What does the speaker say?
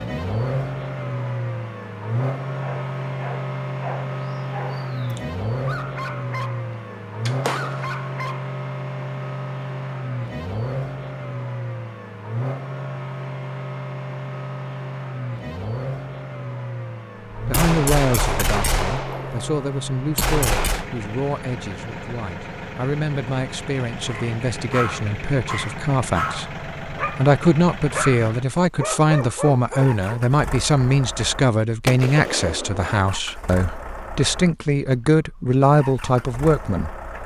Behind the rails of the balcony, I saw there were some loose boards whose raw edges looked white. I remembered my experience of the investigation and purchase of Carfax, and I could not but feel that if I could find the former owner, there might be some means discovered of gaining access to the house. Distinctly a good, reliable type of workman,